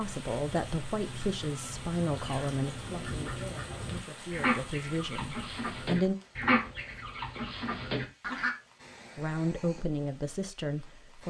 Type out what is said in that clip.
possible that the white fish's spinal column and fluffy hair interfered with his vision, and in the round opening of the cistern,